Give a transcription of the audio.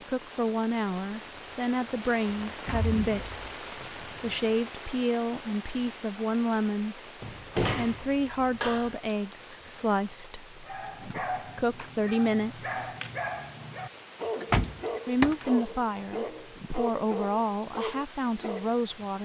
Cook for 1 hour, then add the brains cut in bits, the shaved peel and piece of 1 lemon, and 3 hard-boiled eggs sliced. Cook 30 minutes. Remove from the fire. Pour over all a 1/2 ounce of rose water